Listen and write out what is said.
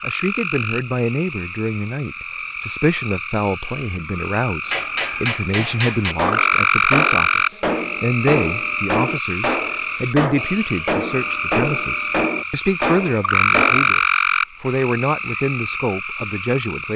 A shriek had been heard by a neighbor during the night. Suspicion of foul play had been aroused. Information had been lodged at the police office, and the officers, had been deputed to search the premises. To speak further of them is needless, for they were not within the scope of the Jesuit labor.